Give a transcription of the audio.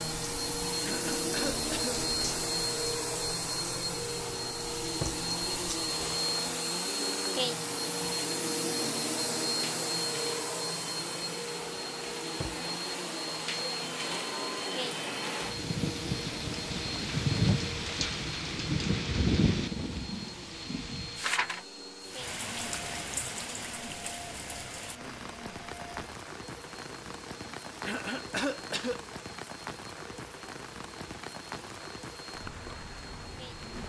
(no speech)